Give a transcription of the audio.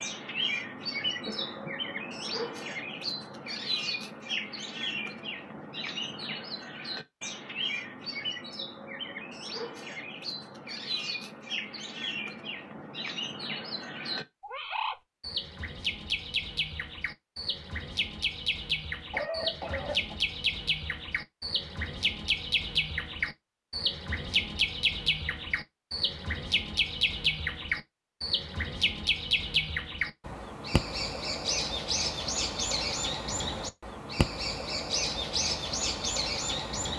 (no speech)